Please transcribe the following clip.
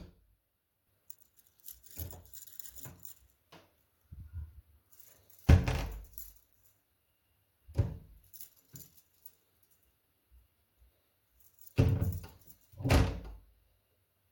(no speech)